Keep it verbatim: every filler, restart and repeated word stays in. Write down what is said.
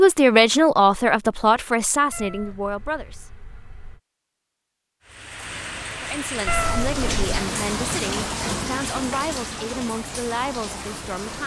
was the original author of the plot for assassinating the royal brothers. For insolence, malignity, and mendacity, stands unrivaled even amongst the libels of this stormy time.